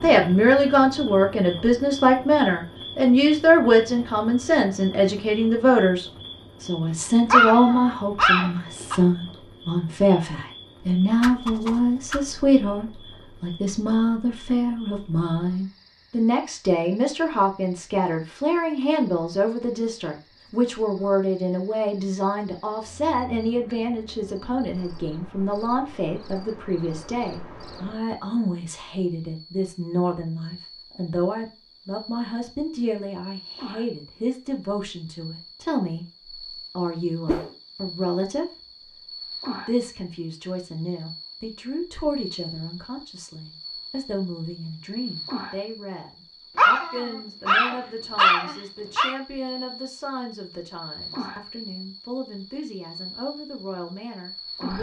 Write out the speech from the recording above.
They have merely gone to work in a businesslike manner and used their wits and common sense in educating the voters. So I centered all my hopes on my son, on Fairfax. There never was a sweetheart like this mother fair of mine. The next day, Mr. Hawkins scattered flaring handbills over the district, which were worded in a way designed to offset any advantage his opponent had gained from the lawn fête of the previous day. I always hated it, this northern life, and though I loved my husband dearly, I hated his devotion to it. Tell me, are you a relative? This confused Joyce anew. They drew toward each other unconsciously, as though moving in a dream. They read, Hopkins, the man of the times, is the champion of the signs of the times. Afternoon, full of enthusiasm over the royal manor,